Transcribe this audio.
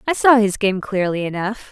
I saw his game clearly enough.